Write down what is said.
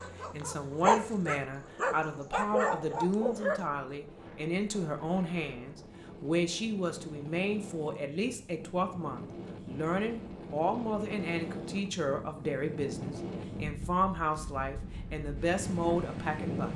in some wonderful manner out of the power of the dunes entirely and into her own hands, where she was to remain for at least a 12th month, learning all Mother and Annie could teach her of dairy business and farmhouse life and the best mode of packing butter.